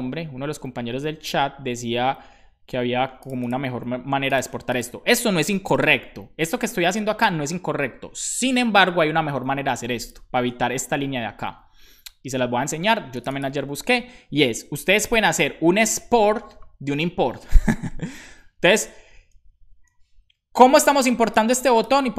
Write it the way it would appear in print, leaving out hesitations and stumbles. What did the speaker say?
uno de los compañeros del chat decía que había como una mejor manera de exportar esto. Esto no es incorrecto. Esto que estoy haciendo acá no es incorrecto. Sin embargo, hay una mejor manera de hacer esto para evitar esta línea de acá. Y se las voy a enseñar. Yo también ayer busqué. Y es, ustedes pueden hacer un export de un import. Entonces, ¿cómo estamos importando este botón?